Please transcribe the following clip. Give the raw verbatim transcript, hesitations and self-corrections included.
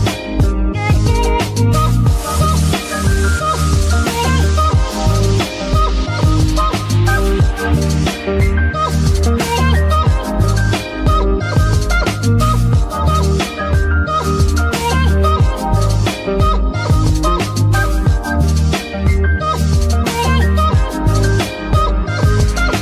(no speech)